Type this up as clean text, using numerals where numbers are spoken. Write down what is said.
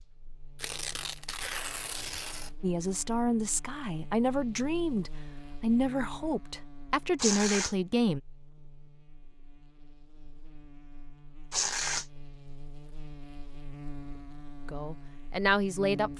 He as a star in the sky. I never dreamed. I never hoped. After dinner, they played games. And now he's laid up